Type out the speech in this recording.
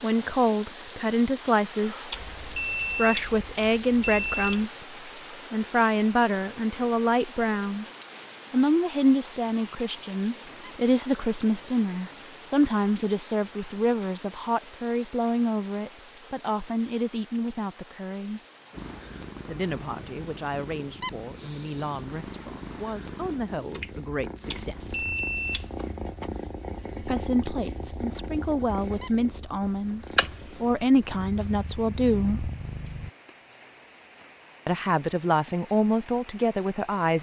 When cold cut into slices, brush with egg and bread crumbs, and fry in butter until a light brown. Among the Hindustani Christians it is the Christmas dinner. Sometimes it is served with rivers of hot curry flowing over it, but often it is eaten without the curry. The dinner party which I arranged for in the Milan restaurant was, on the whole, a great success. Press in plates and sprinkle well with minced almonds, or any kind of nuts will do. A habit of laughing almost altogether with her eyes